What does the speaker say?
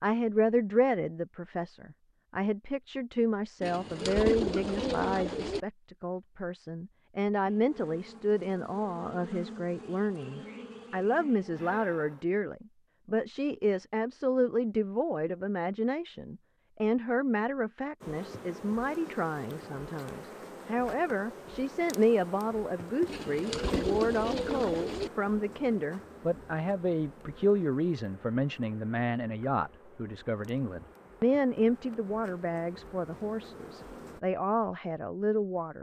I had rather dreaded the professor. I had pictured to myself a very dignified, bespectacled person, and I mentally stood in awe of his great learning. I love Mrs. Louderer dearly, but she is absolutely devoid of imagination, and her matter-of-factness is mighty trying sometimes. However, she sent me a bottle of goose grease to ward off colds from the Kinder. But I have a peculiar reason for mentioning the man in a yacht who discovered England. Men emptied the water bags for the horses. They all had a little water.